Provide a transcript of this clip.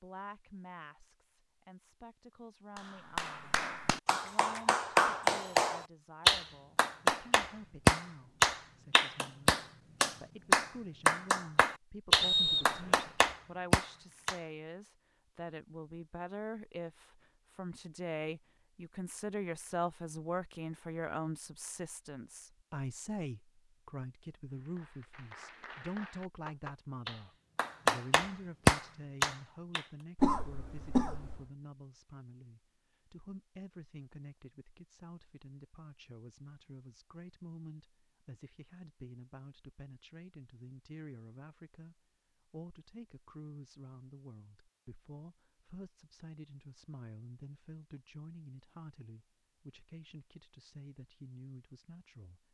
black masks and spectacles round the eyes. Ones that are desirable. We can't help it now, said his mother. But it was foolish and wrong. People oughtn't to dismiss it. What I wish to say is that it will be better if, from today, you consider yourself as working for your own subsistence. I say, cried Kit with a rueful face, don't talk like that, Mother. The remainder of that day and the whole of the next were a busy time for the Nubbles family, to whom everything connected with Kit's outfit and departure was matter of as great moment as if he had been about to penetrate into the interior of Africa or to take a cruise round the world. Before, first subsided into a smile and then fell to joining in it heartily, which occasioned Kit to say that he knew it was natural,